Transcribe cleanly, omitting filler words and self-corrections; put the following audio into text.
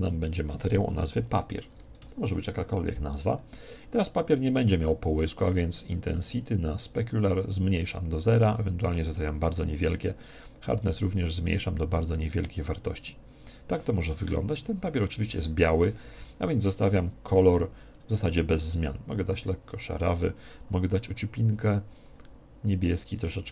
nam będzie materiał o nazwie papier. To może być jakakolwiek nazwa. I teraz papier nie będzie miał połysku, a więc intensity na specular zmniejszam do zera, ewentualnie zostawiam bardzo niewielkie. Hardness również zmniejszam do bardzo niewielkiej wartości. Tak to może wyglądać. Ten papier oczywiście jest biały, a więc zostawiam kolor w zasadzie bez zmian. Mogę dać lekko szarawy, mogę dać ociupinkę niebieski, troszeczkę